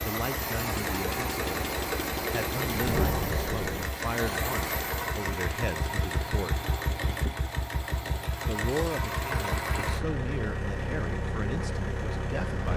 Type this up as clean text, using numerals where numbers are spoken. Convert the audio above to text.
The light guns of the invincible had hung midnight in the smoke and fired once over their heads into the court. The roar of the cannon was so near and the area for an instant was deafened by